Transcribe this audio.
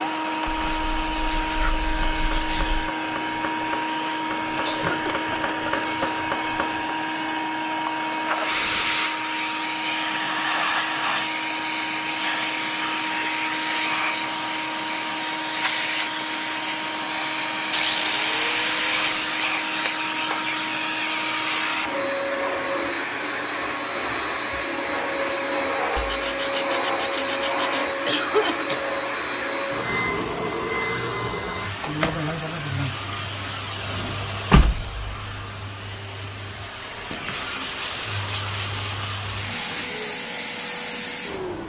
(no speech)